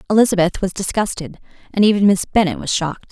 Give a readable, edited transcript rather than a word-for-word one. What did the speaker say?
Elizabeth was disgusted, and even Miss Bennet was shocked.